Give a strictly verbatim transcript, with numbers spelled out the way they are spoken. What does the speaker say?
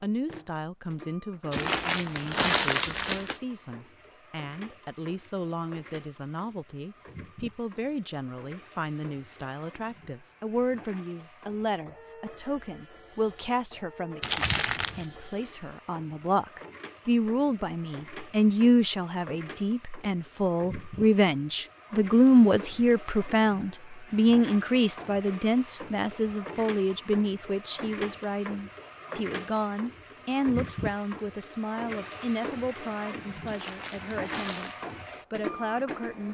A new style comes into vogue and remains in favor for a season, and, at least so long as it is a novelty, people very generally find the new style attractive. A word from you, a letter, a token, will cast her from the key and place her on the block. Be ruled by me, and you shall have a deep and full revenge. The gloom was here profound, being increased by the dense masses of foliage beneath which he was riding. He was gone. Anne looked round with a smile of ineffable pride and pleasure at her attendants, but a cloud of curtains